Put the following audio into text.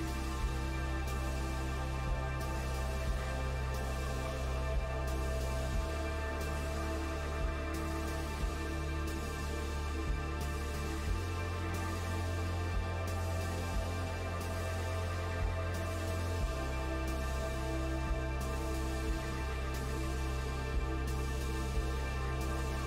(no speech)